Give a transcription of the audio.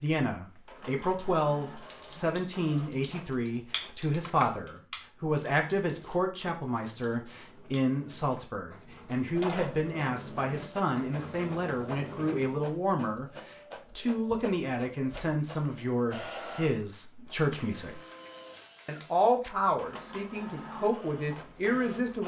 Vienna, April 12, 1783, to his father, who was active as court chapelmaster in Salzburg, and who had been asked by his son in the same letter, when it grew a little warmer, to look in the attic and send some of his church music. And all powers seeking to cope with this irresistible